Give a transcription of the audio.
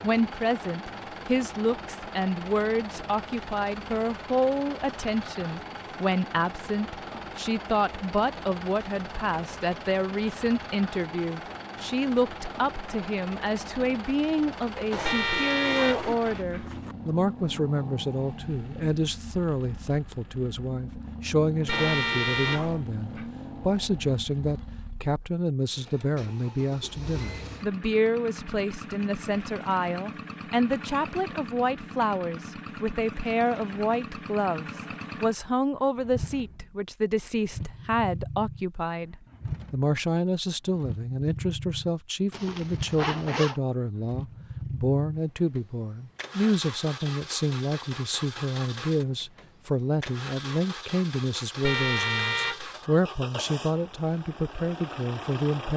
When present, his looks and words occupied her whole attention. When absent, she thought but of what had passed at their recent interview. She looked up to him as to a being of a superior order. The Marquis remembers it all too, and is thoroughly thankful to his wife, showing his gratitude every now and then by suggesting that Captain and Mrs. De Baron may be asked to dinner. The bier was placed in the centre aisle, and the chaplet of white flowers, with a pair of white gloves, was hung over the seat which the deceased had occupied. The Marchioness is still living, and interests herself chiefly in the children of her daughter-in-law, born and to be born. News of something that seemed likely to suit her ideas for Letty at length came to Mrs. Wardour's ears, whereupon she thought it time to prepare the girl for the impending